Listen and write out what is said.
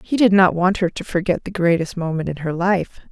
He did not want her to forget the greatest moment in her life,